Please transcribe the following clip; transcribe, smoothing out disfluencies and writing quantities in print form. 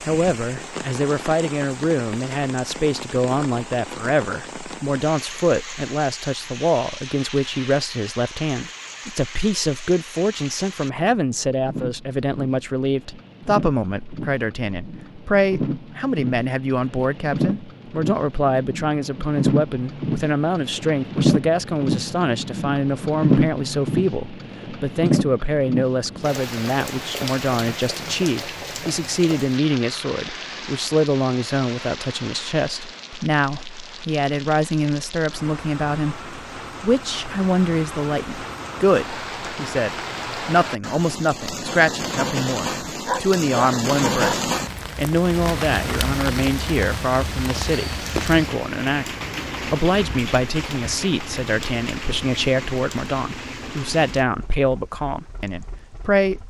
However, as they were fighting in a room, it had not space to go on like that forever. Mordaunt's foot at last touched the wall, against which he rested his left hand. "It's a piece of good fortune sent from heaven," said Athos, evidently much relieved. "Stop a moment," cried D'Artagnan. "Pray, how many men have you on board, Captain?" Mordaunt replied by trying his opponent's weapon with an amount of strength which the Gascon was astonished to find in a form apparently so feeble. But thanks to a parry no less clever than that which Mordaunt had just achieved, he succeeded in meeting his sword, which slid along his own without touching his chest. "Now," he added, rising in the stirrups and looking about him, "which, I wonder, is the light?" "Good," he said. "Nothing, almost nothing. Scratching, nothing more. 2 in the arm, 1 in the breast." "And knowing all that, your honor remained here, far from the city, tranquil and inactive." "Oblige me by taking a seat," said D'Artagnan, pushing a chair toward Mordaunt, who sat down, pale but calm. "Pray,